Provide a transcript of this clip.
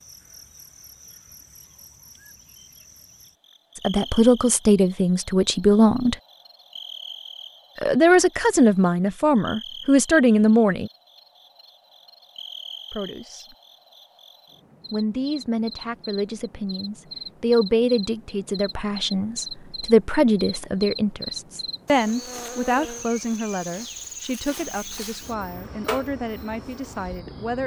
of that political state of things to which he belonged. There is a cousin of mine, a farmer, who is starting in the morning. Produce. When these men attack religious opinions, they obey the dictates of their passions, to the prejudice of their interests. Then, without closing her letter, she took it up to the squire in order that it might be decided whether